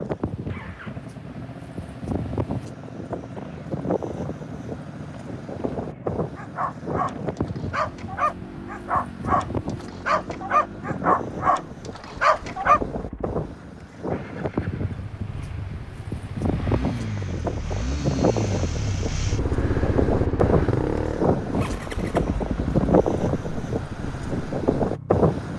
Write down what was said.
(no speech)